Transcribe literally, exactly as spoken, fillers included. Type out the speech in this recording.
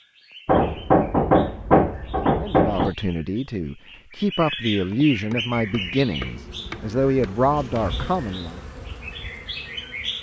and an opportunity to keep up the illusion of my beginnings, as though he had robbed our common life